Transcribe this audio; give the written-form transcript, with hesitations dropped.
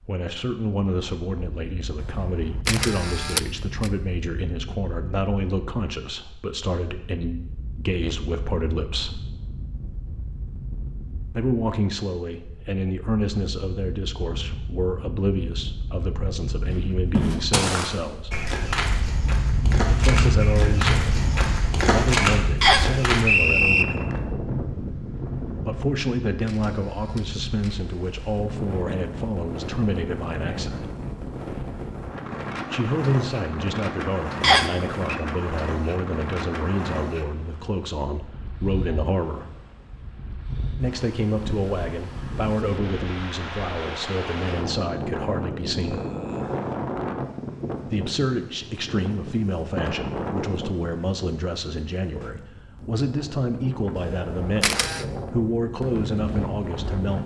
When a certain one of the subordinate ladies of the comedy entered on the stage, the trumpet major in his corner not only looked conscious, but started to gaze with parted lips. They were walking slowly, and in the earnestness of their discourse were oblivious of the presence of any human being save themselves. Just as I'd already said, some of the men were overcome. But fortunately, the dim lack of awkward suspense into which all four had fallen was terminated by an accident. She hove in sight just after dark at 9 o'clock on boat out of more than a dozen Marines on board with cloaks on, rowed into harbor. Next they came up to a wagon, bowered over with leaves and flowers so that the men inside could hardly be seen. The absurd extreme of female fashion, which was to wear muslin dresses in January, was at this time equaled by that of the men, who wore clothes enough in August to melt